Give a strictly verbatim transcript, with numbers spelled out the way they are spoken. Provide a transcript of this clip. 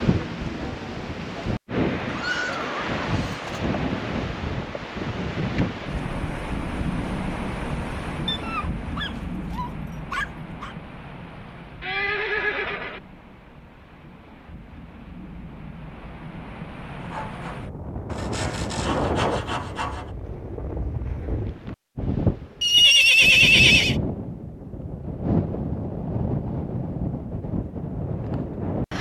(no speech)